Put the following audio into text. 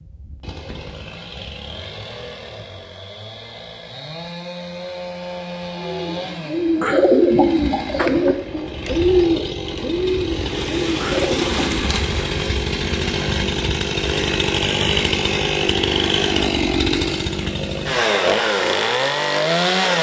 (no speech)